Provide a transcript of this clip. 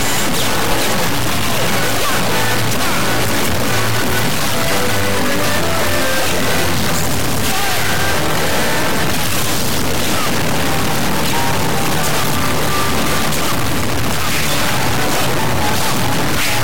(no speech)